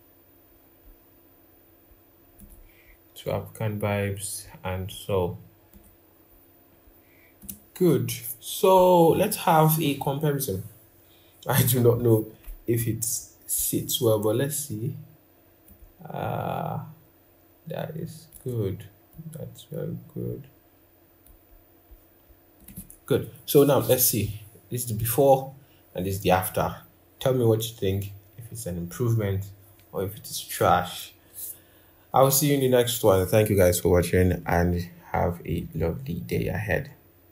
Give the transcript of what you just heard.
to African vibes. And so good. So let's have a comparison. I do not know if it sits well, but let's see. That is good. That's very good. Good. So now let's see. This is the before and this is the after. Tell me what you think, if it's an improvement or if it is trash. I will see you in the next one. Thank you guys for watching and have a lovely day ahead.